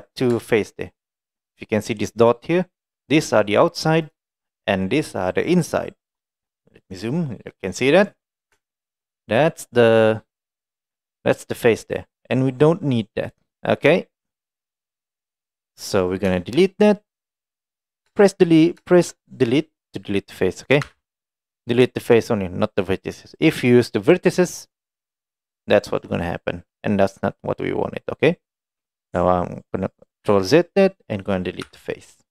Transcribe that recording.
two face there. If you can see this dot here, these are the outside and these are the inside. Let me zoom. You can see that. That's the face there, and we don't need that. Okay, so we're gonna delete that. Press delete to delete the face. Okay, delete the face only, not the vertices. If you use the vertices, that's what's gonna happen, and that's not what we wanted. Okay, now I'm gonna Control Z that and go and delete the face.